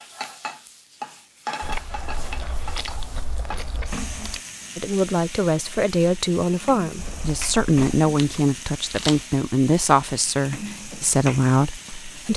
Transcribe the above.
Would like to rest for a day or two on the farm. It is certain that no one can have touched the banknote in this office, sir, he said aloud.